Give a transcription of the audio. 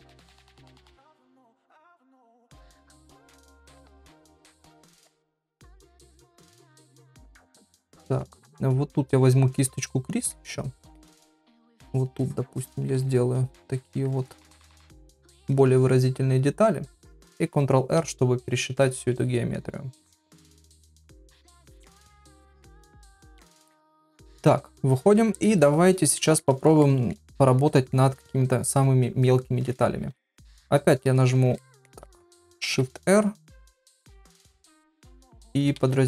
Так, вот тут я возьму кисточку Крис еще. Вот тут, допустим, я сделаю такие вот более выразительные детали. И Ctrl-R, чтобы пересчитать всю эту геометрию. Так, выходим и давайте сейчас попробуем поработать над какими-то самыми мелкими деталями. Опять я нажму Shift-R и подразделю.